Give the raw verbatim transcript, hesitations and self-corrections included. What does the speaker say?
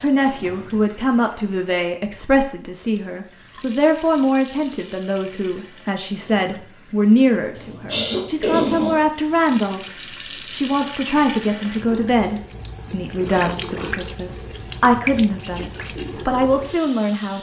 Her nephew, who had come up to Vevey expressly to see her, was therefore more attentive than those who, as she said, were nearer to her. "She's gone somewhere after Randolph. She wants to try to get him to go to bed." "Neatly done," said the princess. "I couldn't have done it, but I will soon learn how.